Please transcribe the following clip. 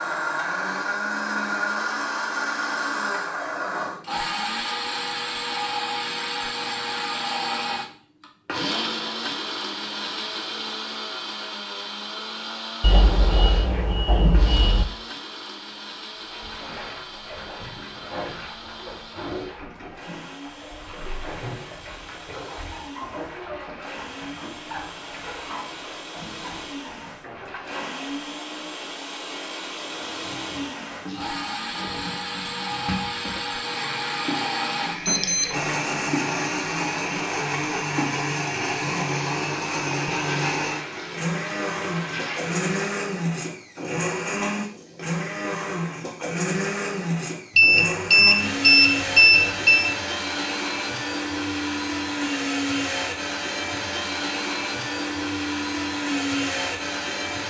(no speech)